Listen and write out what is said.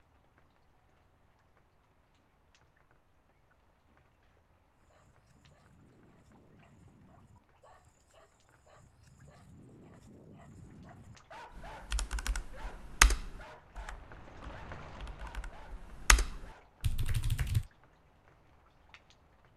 (no speech)